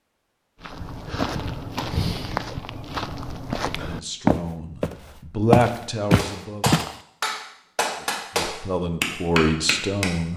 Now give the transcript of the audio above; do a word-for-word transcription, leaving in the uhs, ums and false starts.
Strong black towers above, repellent quarried stone.